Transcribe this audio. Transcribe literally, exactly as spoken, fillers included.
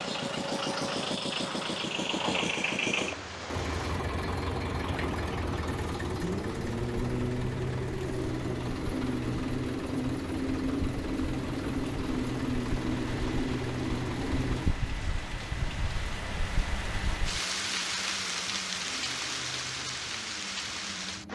(no speech)